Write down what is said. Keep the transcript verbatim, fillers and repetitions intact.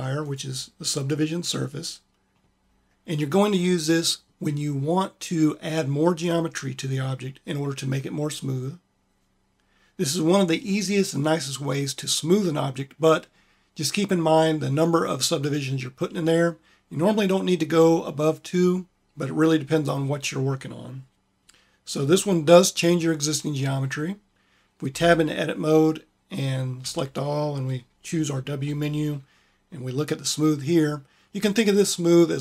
which is the subdivision surface. And you're going to use this when you want to add more geometry to the object in order to make it more smooth. This is one of the easiest and nicest ways to smooth an object, but just keep in mind the number of subdivisions you're putting in there. You normally don't need to go above two, but it really depends on what you're working on. So this one does change your existing geometry. If we tab into edit mode and select all and we choose our W menu and we look at the smooth here, you can think of this smooth as